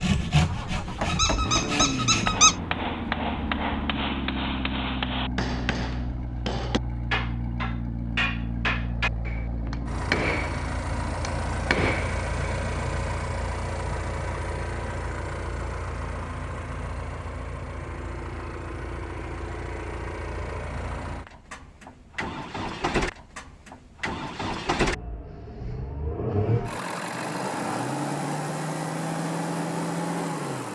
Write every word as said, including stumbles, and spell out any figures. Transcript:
(no speech)